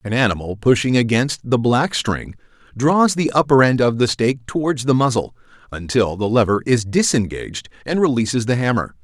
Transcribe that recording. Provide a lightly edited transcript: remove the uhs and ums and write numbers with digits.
An animal pushing against the black string draws the upper end of the stake towards the muzzle until the lever is disengaged and releases the hammer.